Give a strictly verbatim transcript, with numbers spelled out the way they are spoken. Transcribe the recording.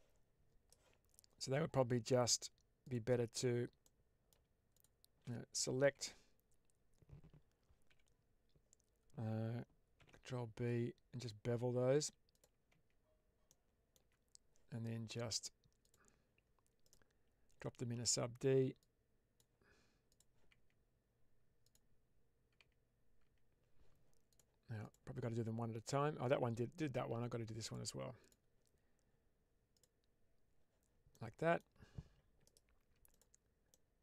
So that would probably just be better to you know, select uh, Control B and just bevel those, and then just drop them in a sub D. Now, probably got to do them one at a time. Oh, that one did, did that one. I've got to do this one as well. Like that.